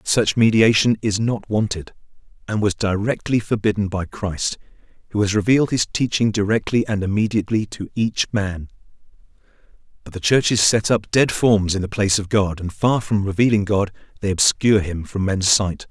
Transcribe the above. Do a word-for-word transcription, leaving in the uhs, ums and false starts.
Such mediation is not wanted, and was directly forbidden by Christ, who has revealed his teaching directly and immediately to each man. But the churches set up dead forms in the place of God, and far from revealing God, they obscure him from men's sight.